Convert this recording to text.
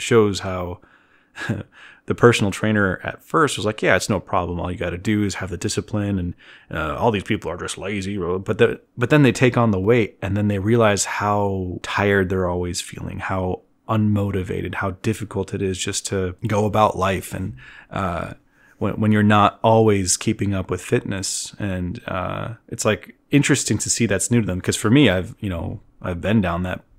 shows how the personal trainer at first was like, yeah, it's no problem. All you got to do is have the discipline, and all these people are just lazy. But then they take on the weight, and then they realize how tired they're always feeling, how unmotivated, how difficult it is just to go about life. And when you're not always keeping up with fitness, and it's like interesting to see that's new to them. Because for me, I've been down that